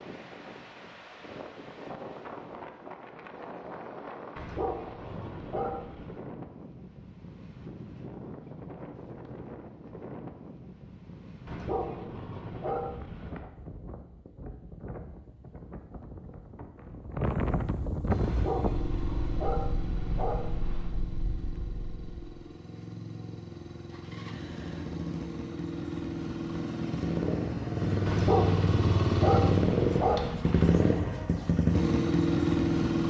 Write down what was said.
(no speech)